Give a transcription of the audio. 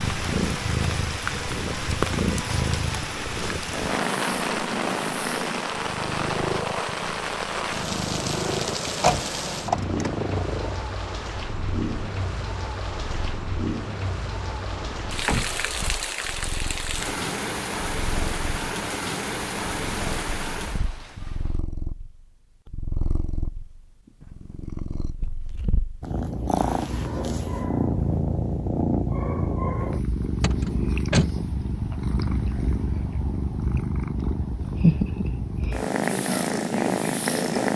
(no speech)